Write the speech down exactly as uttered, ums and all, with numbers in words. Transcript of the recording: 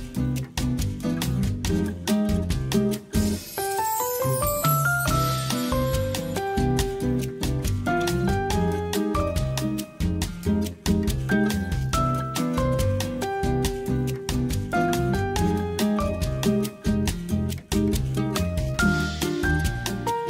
(no speech)